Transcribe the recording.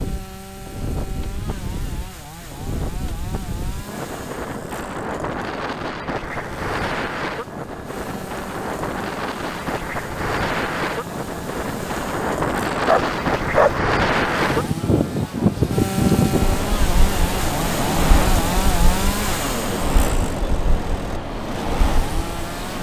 (no speech)